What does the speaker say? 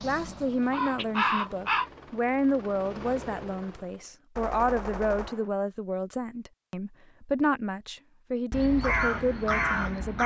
Lastly, he might not learn from the book where in the world was that lone place, or aught of the road to the Well at the World's End. But not much, for he deemed that her good will to him was above